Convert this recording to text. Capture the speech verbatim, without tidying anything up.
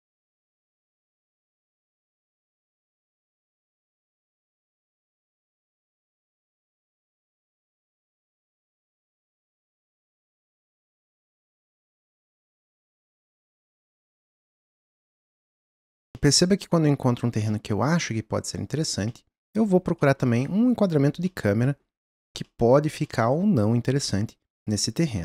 Perceba que quando eu encontro um terreno que eu acho que pode ser interessante, eu vou procurar também um enquadramento de câmera que pode ficar ou não interessante nesse terreno.